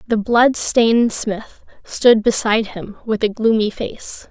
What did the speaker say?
The blood-stained smith stood beside him with a gloomy face.